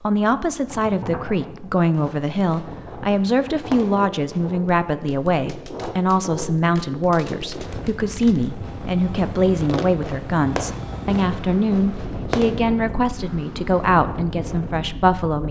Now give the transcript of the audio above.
On the opposite side of the creek, going over the hill, I observed a few lodges moving rapidly away, and also some mounted warriors, who could see me, and who kept blazing away with their guns. In the afternoon, he again requested me to go out and get some fresh buffalo